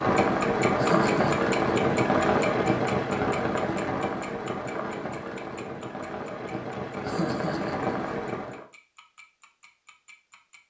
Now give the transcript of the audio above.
(no speech)